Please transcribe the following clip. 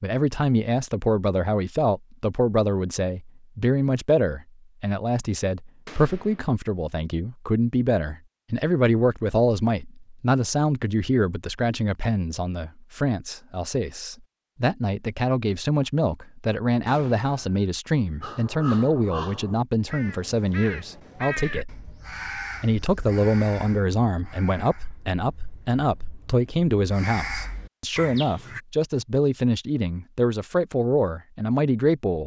But every time he asked the poor brother how he felt, the poor brother would say, "Very much better." And at last he said, "Perfectly comfortable, thank you. Couldn't be better." And everybody worked with all his might. Not a sound could you hear but the scratching of pens on the France, Alsace. That night the cattle gave so much milk that it ran out of the house and made a stream, and turned the mill wheel which had not been turned for 7 years. "I'll take it." And he took the little mill under his arm and went up and up and up till he came to his own house. Sure enough, just as Billy finished eating, there was a frightful roar and a mighty great bowl